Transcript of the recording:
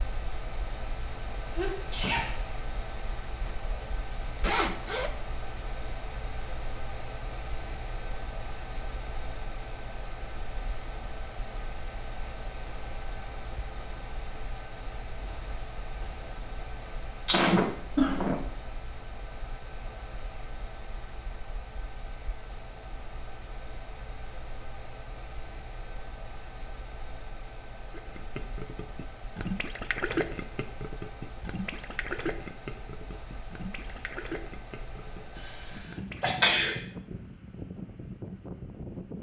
(no speech)